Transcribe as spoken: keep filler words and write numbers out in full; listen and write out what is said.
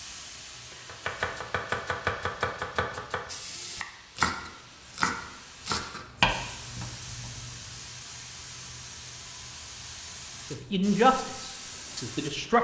Injustice is the destruction